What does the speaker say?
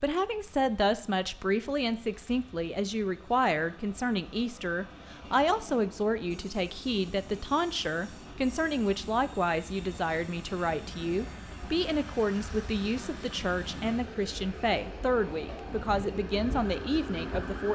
But having said thus much briefly and succinctly as you required concerning Easter, I also exhort you to take heed that the tonsure, concerning which likewise you desired me to write to you, be in accordance with the use of the church and the Christian faith, 3rd week, because it begins on the evening of the